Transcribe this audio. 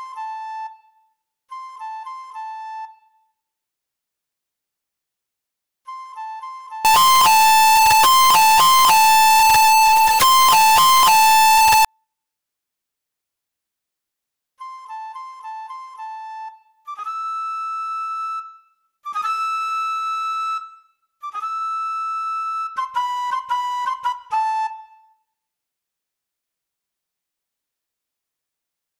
(no speech)